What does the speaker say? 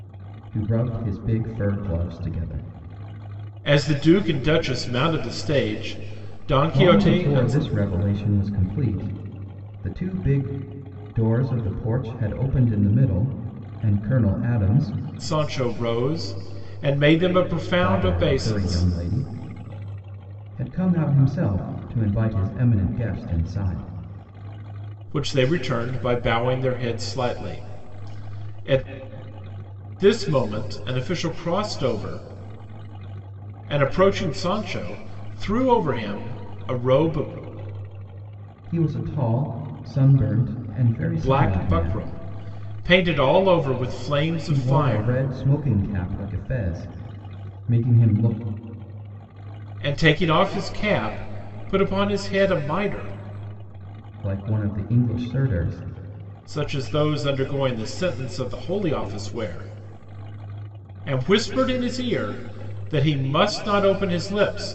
He rubbed his big fur gloves together. As the Duke and Duchess mounted the stage, Don Quixote... Long before this revelation was complete, the two big doors of the porch had opened in the middle, and Colonel Adams... Sancho rose and made them a profound obeisance. Young lady, had come out himself to invite his eminent guest inside, which they returned by bowing their heads slightly. At this moment, an official crossed over, and approaching Sancho, threw over him a robe of... He was a tall, sunburnt, and very black buckram, painted all over with flames of fire. He wore a red smoking cap like a fez, making him look... And taking off his cap, put upon his head a mitre, like one of the English sirdars, such as those undergoing the sentence of the Holy Office wear, and whispered in his ear that he must not open his lips